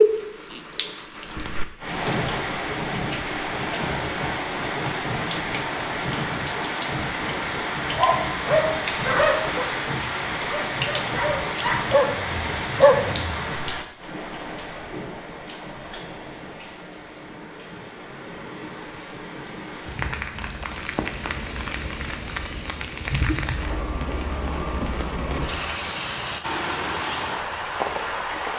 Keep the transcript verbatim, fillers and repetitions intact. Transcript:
(no speech)